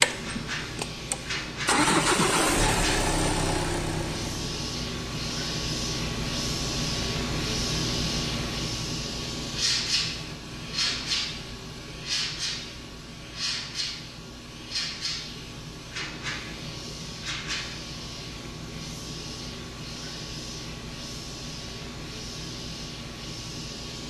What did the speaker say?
(no speech)